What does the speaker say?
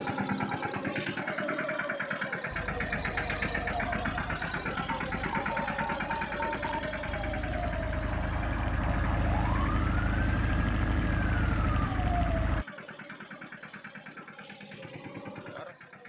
(no speech)